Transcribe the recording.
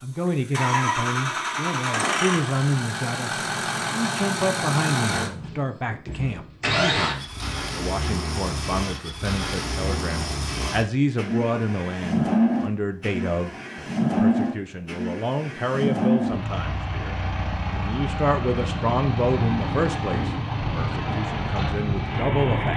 I'm going to get on the pony. Yeah, well, as soon as I'm in the saddle, you jump up behind me and start back to camp. The Washington correspondent was sending such telegrams as these abroad in the land, under date of persecution, will alone carry a bill sometimes, dear. When you start with a strong vote in the first place, persecution comes in with double effect.